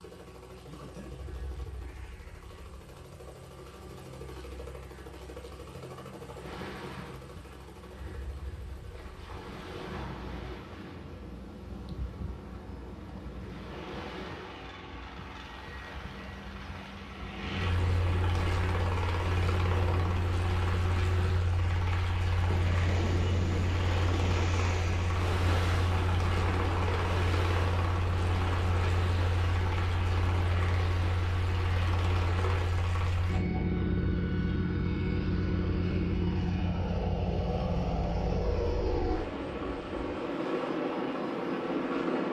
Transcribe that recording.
(no speech)